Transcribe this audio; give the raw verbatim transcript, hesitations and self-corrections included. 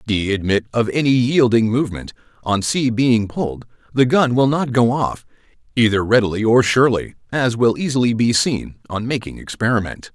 D. Admit of any yielding movement. On C being pulled, the gun will not go off, either readily or surely, as will easily be seen on making experiment.